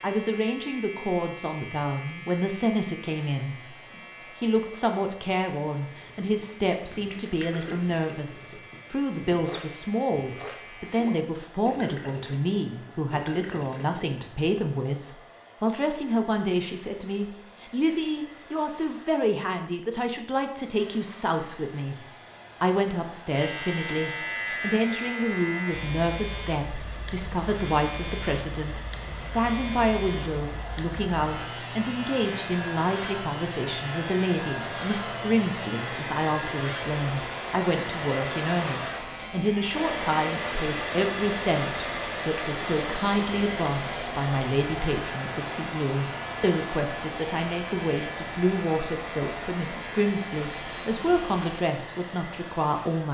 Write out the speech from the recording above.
I was arranging the cords on the gown when the Senator came in. He looked somewhat careworn, and his step seemed to be a little nervous. True, the bills were small, but then they were formidable to me, who had little or nothing to pay them with. While dressing her one day, she said to me, "Lizzie, you are so very handy that I should like to take you south with me." I went upstairs timidly, and entering the room with nervous step, discovered the wife of the President standing by a window, looking out, and engaged in lively conversation with a lady, Miss Brinsley, as I afterwards learned. I went to work in earnest, and in a short time paid every cent that was so kindly advanced by my lady patrons of St. Louis. They requested that I make a waist of blue watered silk for Mrs. Brinsley, as work on the dress would not require all my